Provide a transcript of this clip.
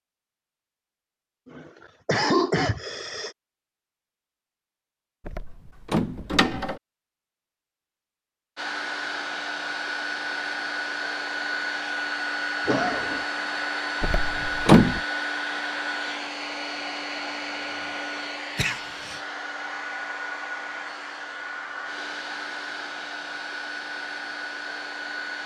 (no speech)